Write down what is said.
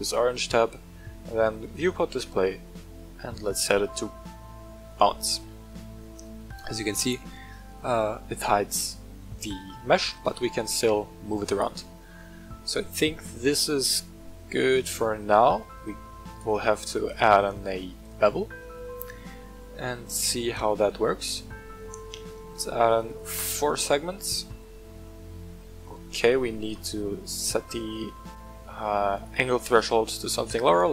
this orange tab, and then viewport display, and let's set it to bounce. As you can see, it hides the mesh, but we can still move it around. So I think this is good for now. We will have to add in a bevel and see how that works. Let's add in 4 segments. Okay, we need to set the angle threshold to something lower.